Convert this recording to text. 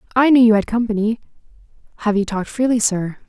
I knew you had company. Have you talked freely, sir?